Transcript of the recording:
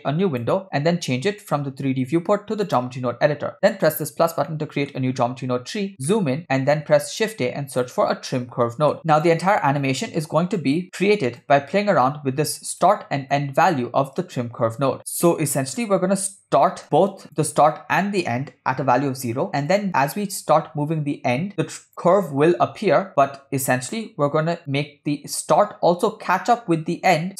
a new window and then change it from the 3D viewport to the Geometry Node editor. Then press this plus button to create a new Geometry Node tree, zoom in, and then press Shift A and search for a trim curve node. Now the entire animation is going to be created by playing around with this start and end value of the trim curve node. So essentially we're going to start both the start and the end at a value of 0, and then as we start moving the end, the curve will appear, but essentially we're going to make the start also catch up with the end